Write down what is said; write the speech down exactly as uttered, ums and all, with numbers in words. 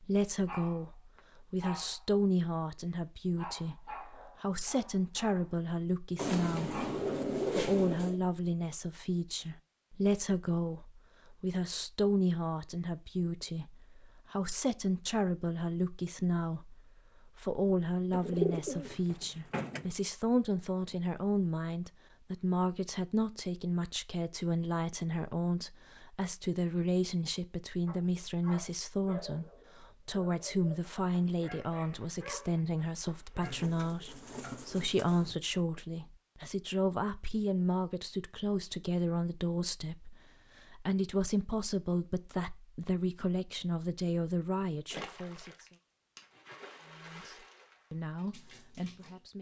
Let her go, with her stony heart and her beauty. How set and terrible her look is now, for all her loveliness of feature. Let her go, with her stony heart and her beauty. How set and terrible her look is now, for all her loveliness of feature. Missus Thornton thought in her own mind that Margaret had not taken much care to enlighten her aunt as to the relationship between the Mister and Missus Thornton, towards whom the fine lady aunt was extending her soft patronage, so she answered shortly. As he drove up, he and Margaret stood close together on the doorstep, and it was impossible but that the recollection of the day of the riot should force itself now, and perhaps